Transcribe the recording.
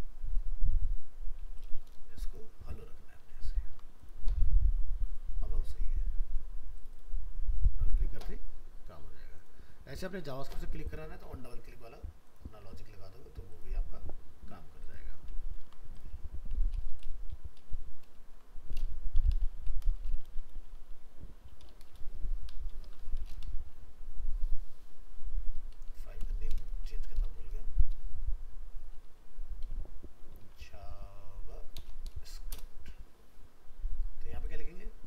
इसको हेलो रखना है अपने से। अब वो सही है, डबल क्लिक करते काम हो जाएगा। ऐसे अपने जावास्क्रिप्ट से क्लिक कराना है तो ऑन डबल क्लिक वाला अपना लॉजिक लगा दोगे तो वो भी आपका काम कर जाएगा। फाइल का नेम चेंज करना भूल गया, जावास्क्रिप्ट। तो यहाँ पे क्या लिखेंगे,